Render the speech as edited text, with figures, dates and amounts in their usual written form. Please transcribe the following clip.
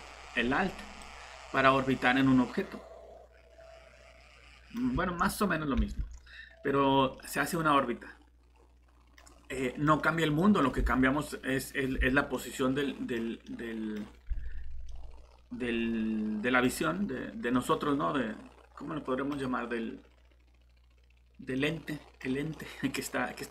el Alt, para orbitar en un objeto. Bueno, más o menos lo mismo, pero se hace una órbita. No cambia el mundo, lo que cambiamos es la posición de la visión de nosotros, ¿no? ¿Cómo lo podremos llamar? Del ente, el ente que está